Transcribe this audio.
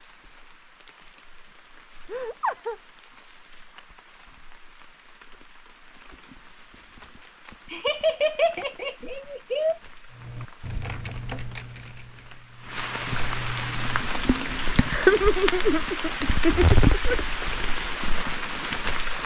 (no speech)